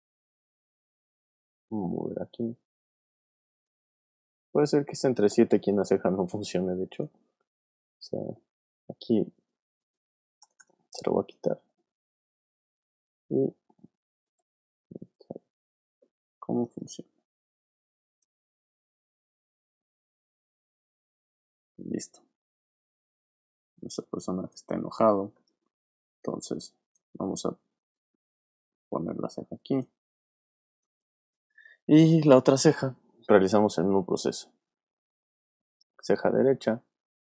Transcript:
Muy aquí. Puede ser que esté entre 7 aquí en la ceja no funcione, de hecho. O sea, aquí se lo voy a quitar. Y ¿cómo funciona? Listo. Esa persona está enojado. Entonces vamos a poner la ceja aquí. Y la otra ceja realizamos el mismo proceso. Ceja derecha,